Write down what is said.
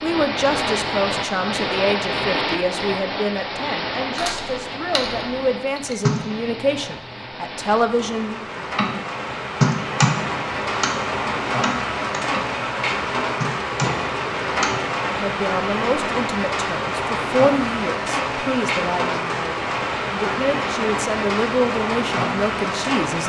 We were just as close chums at the age of 50 as we had been at 10, and just as thrilled at new advances in communication, at television, had been on the most intimate terms for 40 years, pleased that I was married, and declared that she would send a liberal donation of milk and cheese as